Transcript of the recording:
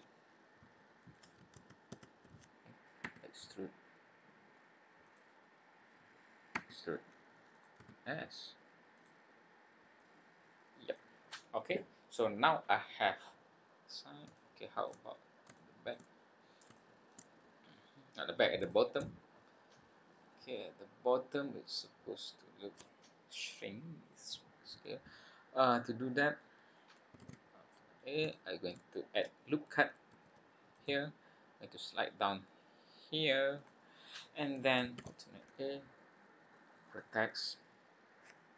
extrude S. Yep. Okay, so now I have side. Okay, how about the back? At the back, at the bottom. Okay, at the bottom it's supposed to look shrink. Okay. To do that, okay, I'm going to add loop cut here. I'm going to slide down here, and then alternate A, vertex